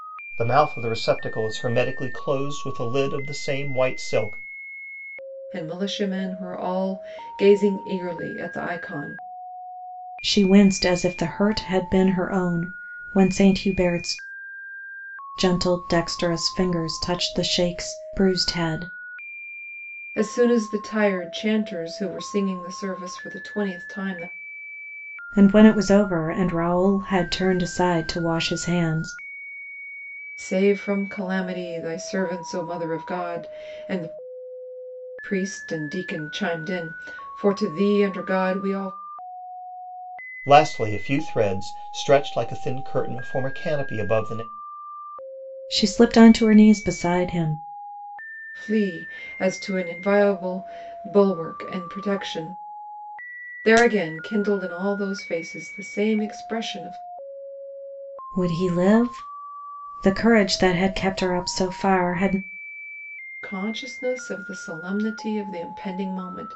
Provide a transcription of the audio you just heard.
The mouth of the receptacle is hermetically closed with a lid of the same white silk. And militiamen were all gazing eagerly at the icon. She winced as if the hurt had been her own when Saint Hubert's gentle, dexterous fingers touched the sheik's bruised head. As soon as the tired chanters who were singing the service for the 20th time. And when it was over and Raoul had turned aside to wash his hands. Save from calamity thy servants, O Mother of God, and the priest and deacon chimed in, for to thee under God we all. Lastly, a few threads, stretched like a thin curtain, form a canopy above the. She slipped onto her knees beside him. Flee as to an inviolable bulwark and protection. There again kindled in all those faces the same expression of. Would he live? The courage that had kept her up so far had. Consciousness of the solemnity of the impending moment.